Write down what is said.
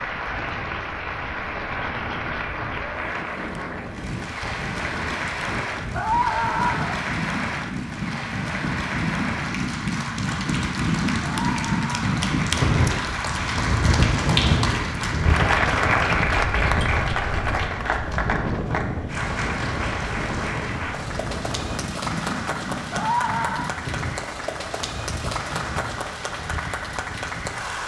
(no speech)